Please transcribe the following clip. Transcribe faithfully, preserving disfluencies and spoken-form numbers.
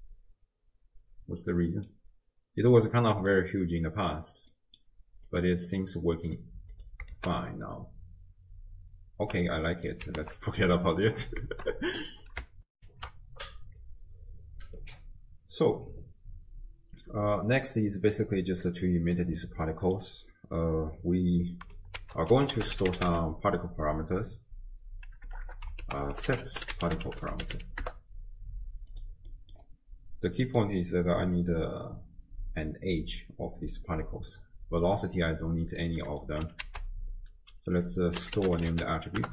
What's the reason? It was kind of very huge in the past, but it seems working fine now. Okay, I like it. Let's forget about it. So, uh, next is basically just to emit these particles. Uh, we are going to store some particle parameters. Uh, set particle parameter. The key point is that I need uh, an age of these particles. Velocity, I don't need any of them. So let's uh, store a named attribute.